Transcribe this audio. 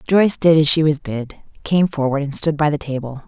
Joyce did as she was bid, came forward and stood by the table.